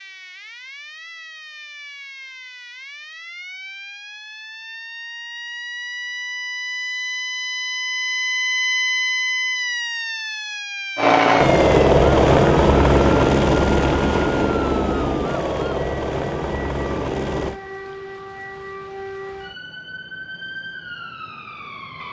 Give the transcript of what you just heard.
(no speech)